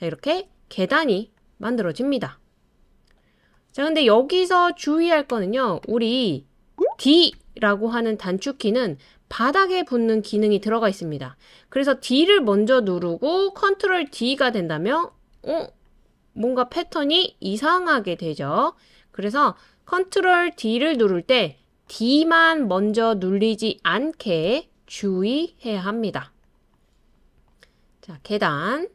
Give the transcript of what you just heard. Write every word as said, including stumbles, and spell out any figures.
자, 이렇게 계단이 만들어집니다. 자, 근데 여기서 주의할 거는요. 우리 D라고 하는 단축키는 바닥에 붙는 기능이 들어가 있습니다. 그래서 D를 먼저 누르고 컨트롤 D가 된다면 어? 뭔가 패턴이 이상하게 되죠. 그래서 컨트롤 D를 누를 때 D만 먼저 눌리지 않게 주의해야 합니다. 자, 계단